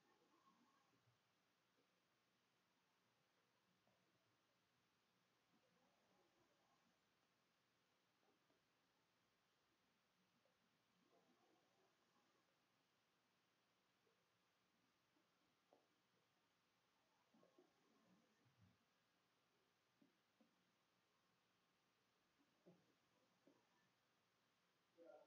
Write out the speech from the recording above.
(no speech)